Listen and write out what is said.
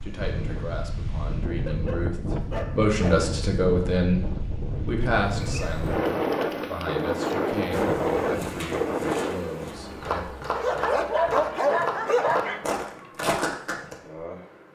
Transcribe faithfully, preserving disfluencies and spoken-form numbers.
Too tighten to grasp upon dreaming Ruth motioned us to go within. We passed silent. Behind us she came with all her three